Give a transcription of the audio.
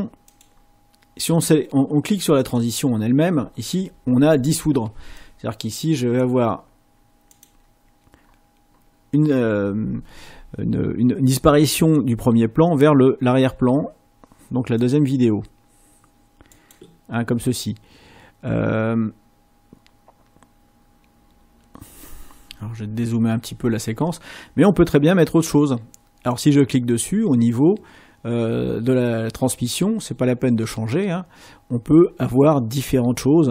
si on clique sur la transition en elle-même, ici, on a dissoudre. C'est-à-dire qu'ici, je vais avoir une disparition du premier plan vers l'arrière-plan, donc la deuxième vidéo. Hein, comme ceci. Alors je vais dézoomer un petit peu la séquence, mais on peut très bien mettre autre chose. Alors si je clique dessus, au niveau de la transmission, c'est pas la peine de changer, hein. On peut avoir différentes choses.